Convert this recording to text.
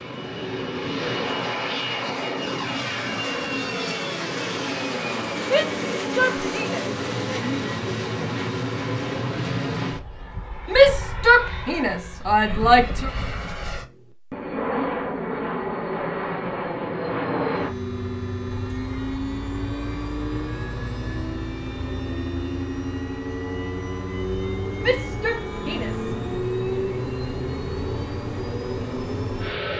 Mr. Penis, I'd like to... Mr. Penis.